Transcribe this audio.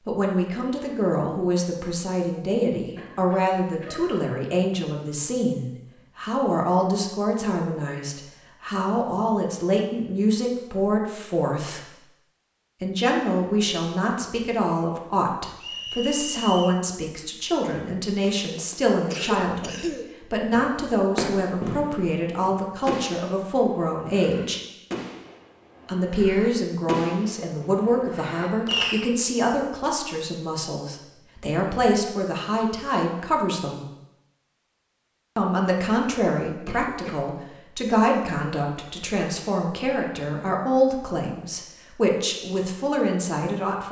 But when we come to the girl who is the presiding deity, or rather the tutelary angel of the scene, how are all discords harmonized, how all its latent music poured forth! In general, we shall not speak at all of ought, for this is how one speaks to children and to nations still in their childhood, but not to those who have appropriated all the culture of a full-grown age. On the piers and groynes and the woodwork of the harbor you can see other clusters of mussels. They are placed where the high tide covers them. Some, on the contrary, practical, to guide conduct, to transform character, are old claims, which, with fuller insight, it ought